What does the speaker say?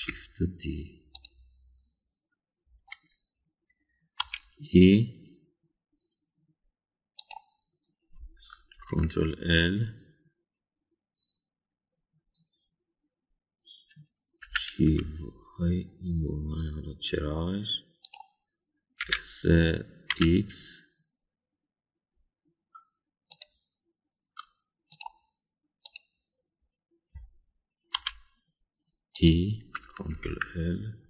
Shift D. I, Ctrl L, C, این بومن حالا چراش S, X, I, Ctrl L,